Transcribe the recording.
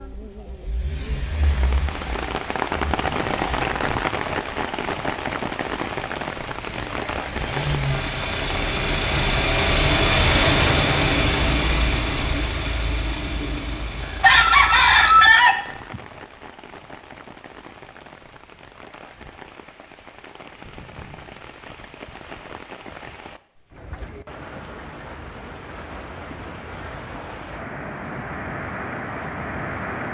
(no speech)